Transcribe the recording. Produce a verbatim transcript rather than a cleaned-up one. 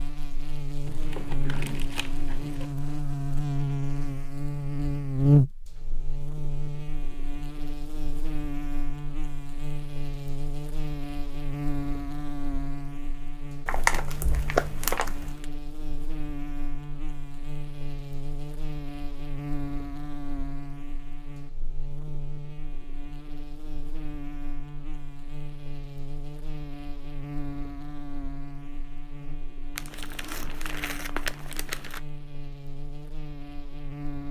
(no speech)